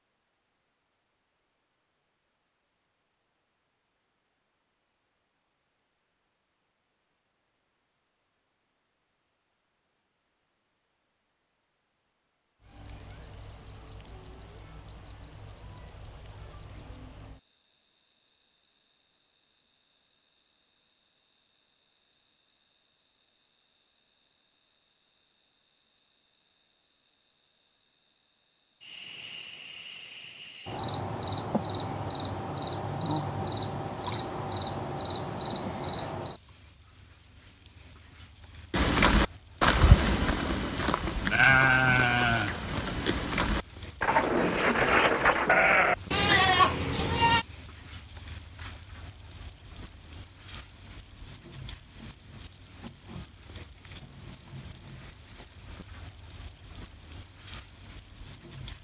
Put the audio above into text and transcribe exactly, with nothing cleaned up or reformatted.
(no speech)